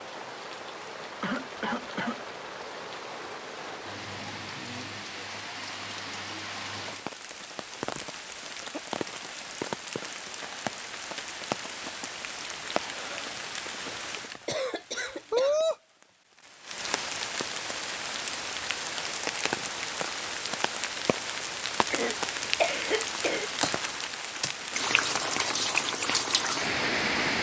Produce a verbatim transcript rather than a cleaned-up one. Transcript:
(no speech)